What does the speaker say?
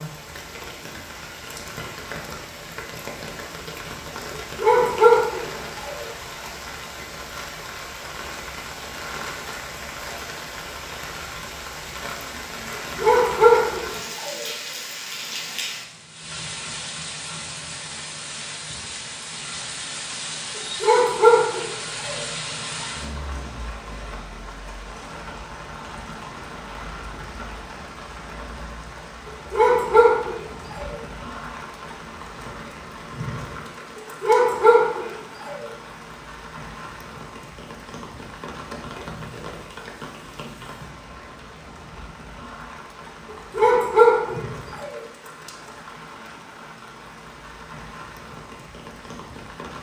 (no speech)